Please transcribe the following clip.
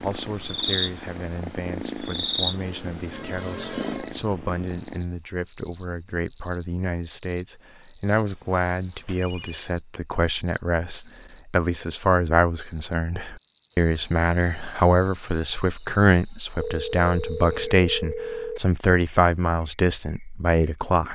All sorts of theories have been advanced for the formation of these kettles, so abundant in the drift over a great part of the United States, and I was glad to be able to set the question at rest, at least as far as I was concerned. Serious matter, however, for the swift current swept us down to Buck Station, some 35 miles distant, by 8 o'clock.